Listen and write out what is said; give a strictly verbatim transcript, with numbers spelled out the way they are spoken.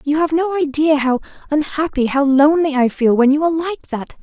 You have no idea how unhappy, how lonely I feel when you are like that.